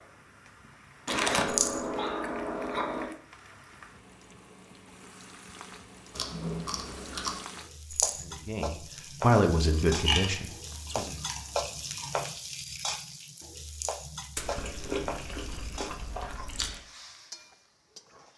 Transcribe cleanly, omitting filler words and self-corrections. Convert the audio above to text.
Again, Pilot was in good condition.